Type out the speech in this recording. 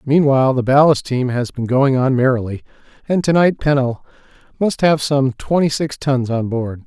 Meanwhile, the ballast team has been going on merrily, and tonight Pennell must have some 26 tons on board.